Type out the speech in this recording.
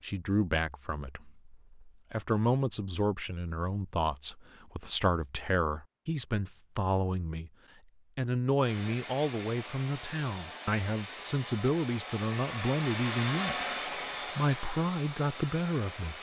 She drew back from it. After a moment's absorption in her own thoughts, with a start of terror, "He's been following me and annoying me all the way from the town. I have sensibilities that are not blended even yet. My pride got the better of me.